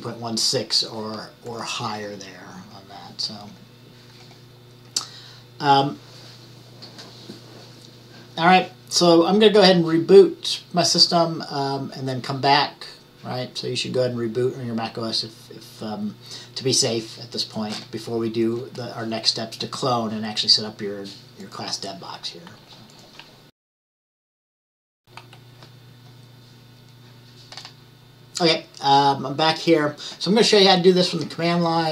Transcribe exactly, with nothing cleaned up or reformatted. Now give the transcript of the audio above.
point one six or or higher there on that. So, um, all right. So I'm going to go ahead and reboot my system um, and then come back. Right. So you should go ahead and reboot on your macOS if, if um, to be safe at this point before we do the, our next steps to clone and actually set up your your class dev box here. Okay, um, I'm back here. So I'm going to show you how to do this from the command line.